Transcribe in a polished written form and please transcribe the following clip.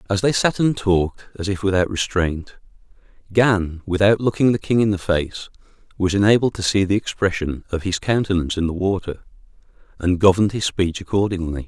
As they sat and talked as if without restraint, Gan, without looking the king in the face, was enabled to see the expression of his countenance in the water, and governed his speech accordingly.